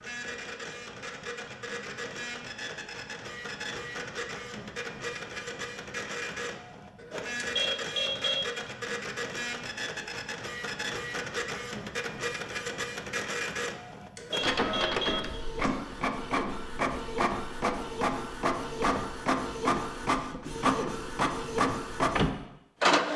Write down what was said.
(no speech)